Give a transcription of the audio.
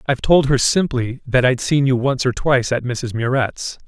I've told her simply that I'd seen you once or twice at Mrs. Muret's.